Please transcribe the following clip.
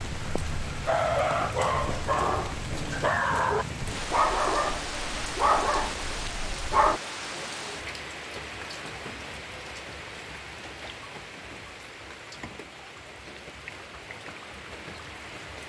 (no speech)